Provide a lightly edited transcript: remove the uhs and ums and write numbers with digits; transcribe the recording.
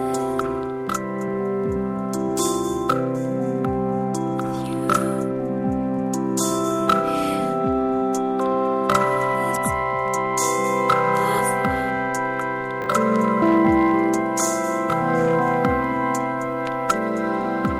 (no speech)